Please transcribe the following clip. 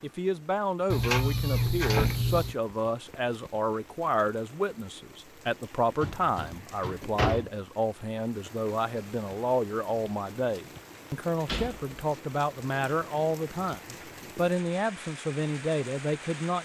If he is bound over, we can appear such of us as are required as witnesses. At the proper time, I replied, as offhand as though I had been a lawyer all my days. Colonel Shepard talked about the matter all the time, but in the absence of any data, they could not